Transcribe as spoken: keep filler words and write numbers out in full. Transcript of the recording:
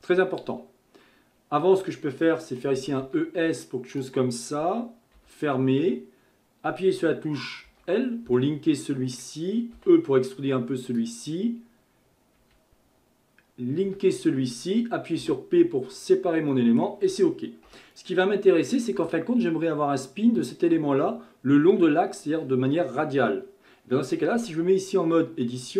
Très important. Avant, ce que je peux faire, c'est faire ici un E S pour quelque chose comme ça. Fermer. Appuyer sur la touche L pour linker celui-ci. E pour extruder un peu celui-ci. Linker celui-ci. Appuyer sur P pour séparer mon élément. Et c'est OK. Ce qui va m'intéresser, c'est qu'en fin de compte, j'aimerais avoir un spin de cet élément-là le long de l'axe, c'est-à-dire de manière radiale. Dans ces cas-là, si je me mets ici en mode édition,